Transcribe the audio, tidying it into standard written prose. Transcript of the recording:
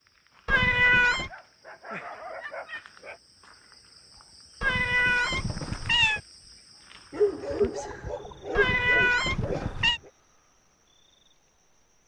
Oops.